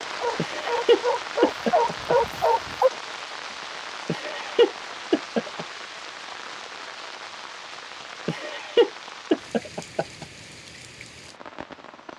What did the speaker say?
(no speech)